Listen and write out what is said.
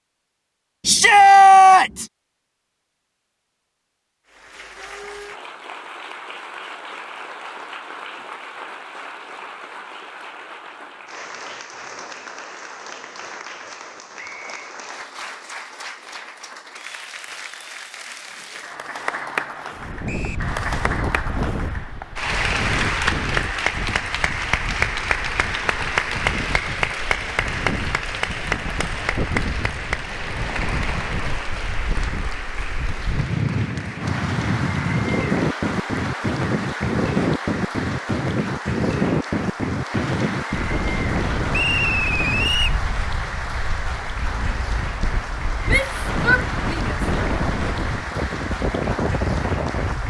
Shit!